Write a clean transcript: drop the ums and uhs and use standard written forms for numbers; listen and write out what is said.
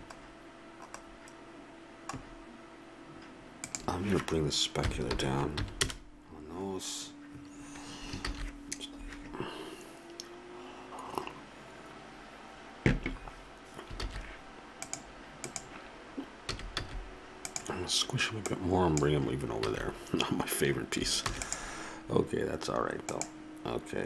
I'm going to bring the specular down on those. I'm going to squish them a bit more and bring them even over there. Not my favorite piece. Okay, that's all right though. Okay.